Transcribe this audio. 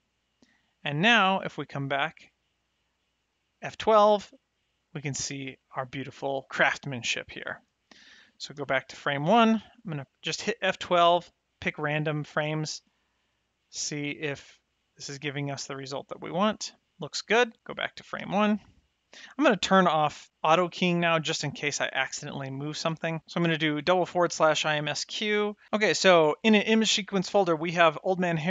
And now if we come back, F12, we can see our beautiful craftsmanship here. So go back to frame 1. I'm going to just hit F12, pick random frames, see if this is giving us the result that we want. Looks good. Go back to frame 1. I'm going to turn off auto keying now just in case I accidentally move something. So I'm going to do /IMSQ. Okay, so in an image sequence folder, we have Old Man